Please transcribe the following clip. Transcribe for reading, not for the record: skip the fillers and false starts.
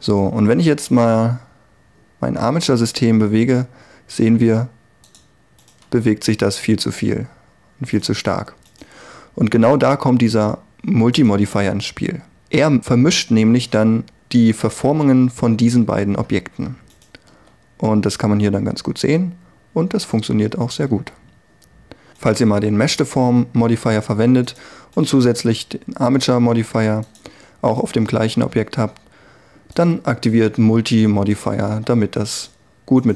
So, und wenn ich jetzt mal mein Armature-System bewege, sehen wir, bewegt sich das viel zu viel und viel zu stark. Und genau da kommt dieser Multi-Modifier ins Spiel. Er vermischt nämlich dann die Verformungen von diesen beiden Objekten. Und das kann man hier dann ganz gut sehen und das funktioniert auch sehr gut. Falls ihr mal den Mesh-Deform-Modifier verwendet und zusätzlich den Armature-Modifier auch auf dem gleichen Objekt habt, dann aktiviert Multi-Modifier, damit das gut mit